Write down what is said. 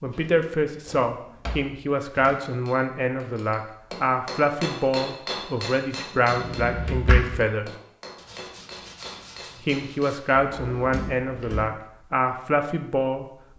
When Peter first saw him, he was crouched on one end of the log, a fluffy ball of reddish-brown, black and gray feathers. He was crouched on one end of the log, a fluffy ball